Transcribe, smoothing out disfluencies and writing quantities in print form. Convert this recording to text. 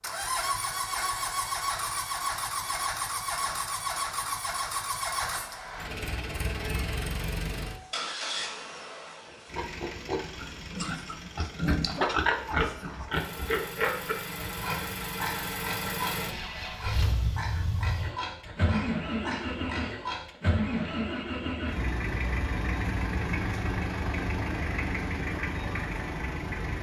(no speech)